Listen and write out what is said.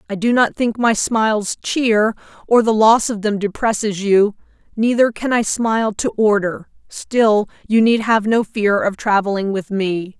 I do not think my smiles cheer, or the loss of them depresses you. Neither can I smile to order. Still, you need have no fear of traveling with me.